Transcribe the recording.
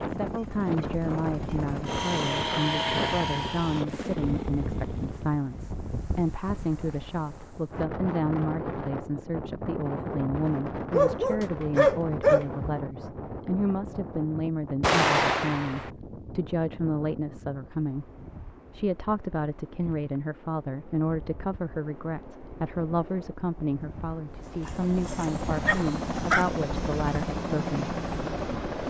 Several times Jeremiah came out of the parlor in which his brother John was sitting in expectant silence, and passing through the shop, looked up and down the marketplace in search of the old plain woman who was charitably employed to deliver letters, and who must have been lamer than ever this morning, to judge from the lateness of her coming. She had talked about it to Kinraid and her father in order to cover her regret at her lover's accompanying her father to see some new kind of harpoon about which the latter had spoken.